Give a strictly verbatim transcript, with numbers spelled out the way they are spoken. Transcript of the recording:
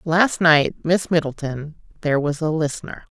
Last night, Miss Middleton, there was a listener.